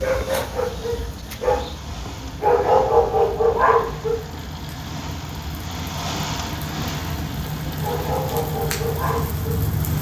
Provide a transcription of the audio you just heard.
(no speech)